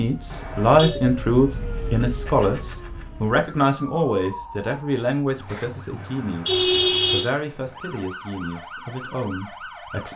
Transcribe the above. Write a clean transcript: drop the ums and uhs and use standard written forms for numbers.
needs lies in truth in its scholars who recognizing always that every language possesses a genius a very fastidious genius of its own